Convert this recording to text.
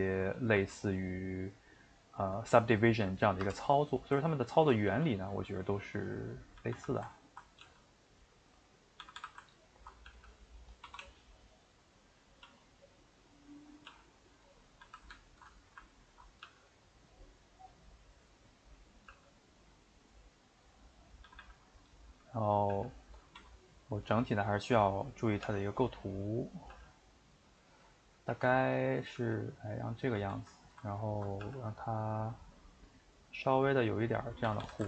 类似于subdivision 这样的一个操作，所以他们的操作原理呢，我觉得都是类似的。然后我整体呢还是需要注意它的一个构图，大概是让这个样子，然后让它稍微的有一点这样的弧。